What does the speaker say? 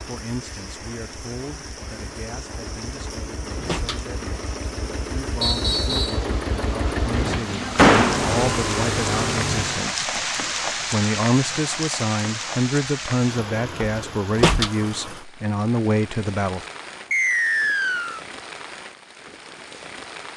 For instance, we are told that a gas had been discovered in the all but wipe it out of existence. When the armistice was signed, hundreds of tons of that gas were ready for use and on the way to the battlefield.